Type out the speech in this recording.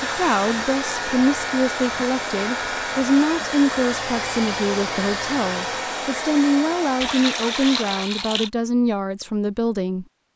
The crowd, thus promiscuously collected, was not in close proximity with the hotel, but standing well out in the open ground about a dozen yards from the building.